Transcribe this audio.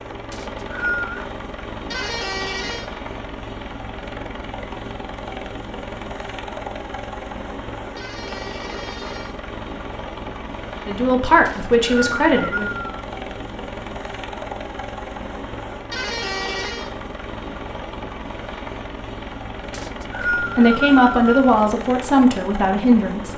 The dual part with which he was credited with and they came up under the walls of Fort Sumter without a hindrance.